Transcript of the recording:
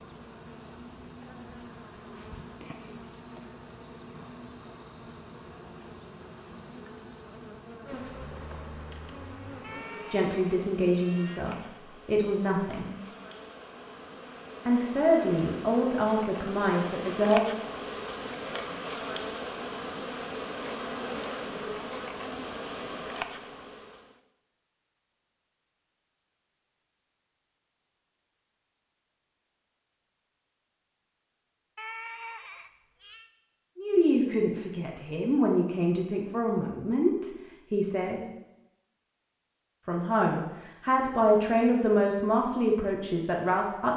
gently disengaging himself. It was nothing. And thirdly, old Arthur surmised that the girl knew you couldn't forget him when you came to think for a moment, he said. From home, had by a train of the most masterly approaches that Ralph's